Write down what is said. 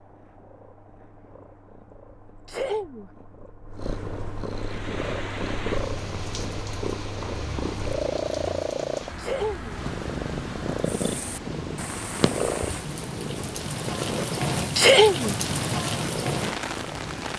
(no speech)